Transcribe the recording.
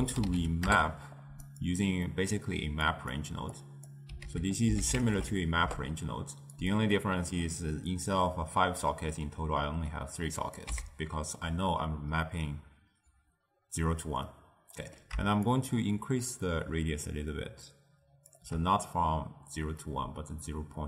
to remap using basically a map range node. So this is similar to a map range node. The only difference is instead of 5 sockets in total, I only have 3 sockets because I know I'm mapping 0 to 1. Okay, and I'm going to increase the radius a little bit. So not from 0 to 1, but 0.1.